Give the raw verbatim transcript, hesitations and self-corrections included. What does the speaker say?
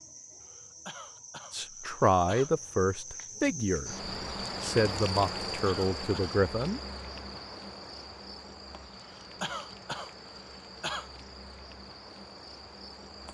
Try the first figure, said the Mock Turtle to the Griffin.